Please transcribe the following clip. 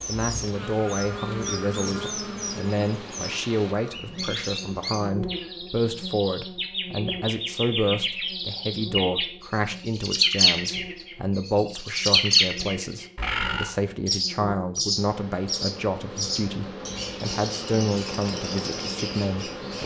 The mass in the doorway hung irresolute, and then, by sheer weight of pressure from behind, burst forward, and as it so burst, the heavy door crashed into its jambs, and the bolts were shot into their places. The safety of his child would not abate a jot of his duty, and had sternly come to visit the sick men.